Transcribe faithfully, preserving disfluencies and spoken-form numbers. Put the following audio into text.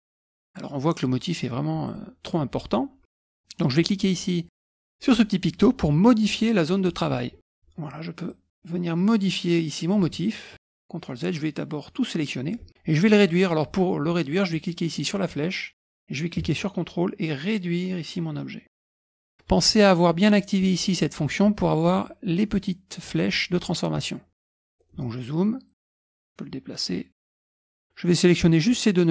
Alors on voit que le motif est vraiment euh, trop important. Donc je vais cliquer ici sur ce petit picto pour modifier la zone de travail. Voilà, je peux venir modifier ici mon motif. contrôle Z, je vais d'abord tout sélectionner. Et je vais le réduire. Alors pour le réduire, je vais cliquer ici sur la flèche. Et je vais cliquer sur contrôle et réduire ici mon objet. Pensez à avoir bien activé ici cette fonction pour avoir les petites flèches de transformation. Donc je zoome, je peux le déplacer. Je vais sélectionner juste ces deux